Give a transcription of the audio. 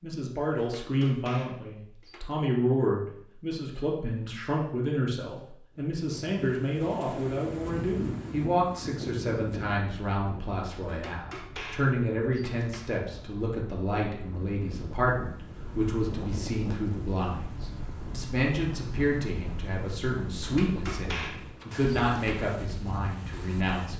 Mrs. Bardell screamed violently. Tommy roared. Mrs. Clubman shrunk within herself, and Mrs. Sanders made off without more ado. He walked 6 or 7 times round the Place Royale, turning at every 10 steps to look at the light in Milady's apartment, which was to be seen through the blinds. This vengeance appeared to him to have a certain sweetness in it. He could not make up his mind to renounce